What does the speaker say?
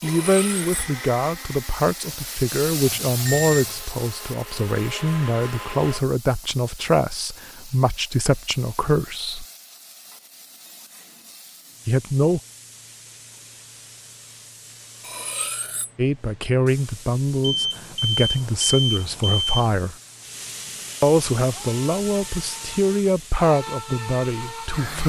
Even with regard to the parts of the figure which are more exposed to observation by the closer adaptation of dress, much deception occurs. He had no aid by carrying the bundles and getting the cinders for her fire. Those who have the lower posterior part of the body too